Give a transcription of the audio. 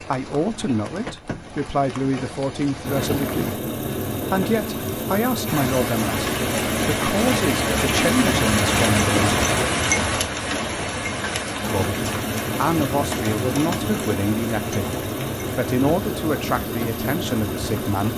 "I ought to know it," replied Louis XIV resolutely. "And yet I ask my Lord Ambassador the causes of the change in this government. Anne of Austria would not have willingly left it, but in order to attract the attention of the sick man,